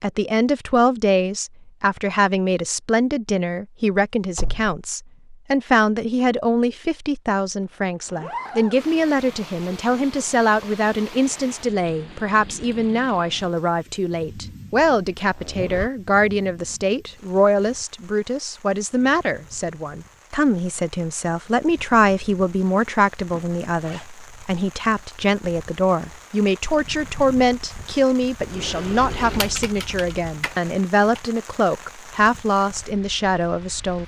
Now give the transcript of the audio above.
At the end of 12 days, after having made a splendid dinner, he reckoned his accounts and found that he had only 50,000 francs left. Then give me a letter to him and tell him to sell out without an instant's delay. Perhaps even now I shall arrive too late. Well, Decapitator, guardian of the state, royalist, Brutus, what is the matter? Said one. Come, he said to himself, let me try if he will be more tractable than the other. And he tapped gently at the door. You may torture, torment, kill me, but you shall not have my signature again. And enveloped in a cloak, half lost in the shadow of a stone